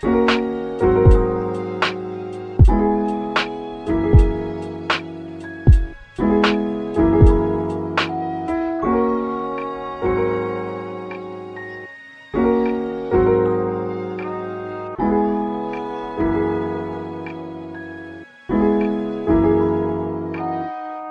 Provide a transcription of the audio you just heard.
(no speech)